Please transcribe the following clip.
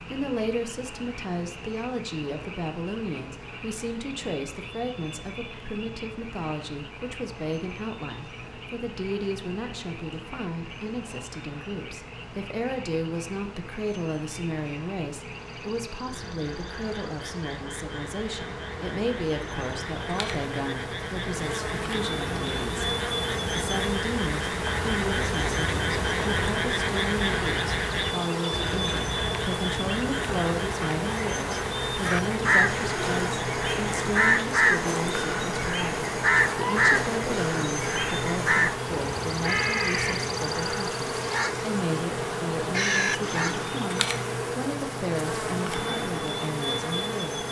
In the later systematized theology of the Babylonians, we seem to trace the fragments of a primitive mythology which was vague in outline, for the deities were not sharply defined and existed in groups. If Eridu was not the cradle of the Sumerian race, it was possibly the cradle of Sumerian civilization. It may be, of course, that all Dagon represents a fusion of deities. The 7 demons, who were the transmitters, were always steering the roots, followers of Indra, for controlling the flow of these mighty rivers, preventing disastrous floods, and steering and distributing surplus water. The ancient Babylonians were all brought forth the natural resources of their countries, and made it where only once began to form one of the fairest and most valuable areas in the world.